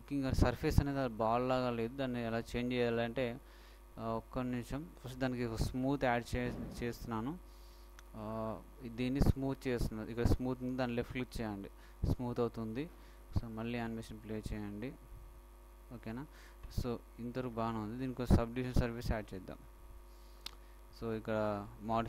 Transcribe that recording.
ఇంకా సర్ఫేస్ అనేది బాల్ లాగా లేదు, దాన్ని ఎలా చేంజ్ చేయాలంటే ఒక్క నిమిషం. ఫస్ట్ దానికి స్మూత్ యాడ్ చేస్తున్నాను. దీన్ని స్మూత్ చేస్తున్నది. ఇక్కడ స్మూత్ ఉంది, దాన్ని లెఫ్ట్ క్లిక్ చేయండి, స్మూత్ అవుతుంది. సో మళ్ళీ యానిమేషన్ ప్లే చేయండి. ఓకేనా? సో ఇంతవరకు బాగానే ఉంది. దీనికి సబ్డివిజన్ సర్ఫేస్ యాడ్ చేద్దాం. సో ఇక్కడ